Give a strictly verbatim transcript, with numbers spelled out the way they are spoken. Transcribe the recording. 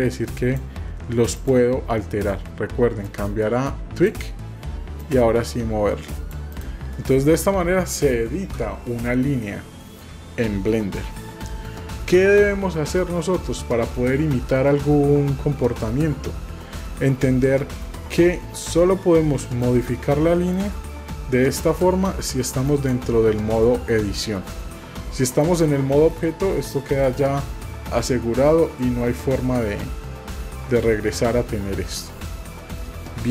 decir que los puedo alterar. Recuerden, cambiar a tweak y ahora sí moverlo. Entonces de esta manera se edita una línea en Blender. ¿Qué debemos hacer nosotros para poder imitar algún comportamiento? Entender que solo podemos modificar la línea de esta forma si estamos dentro del modo edición. Si estamos en el modo objeto, esto queda ya asegurado y no hay forma de, de regresar a tener esto.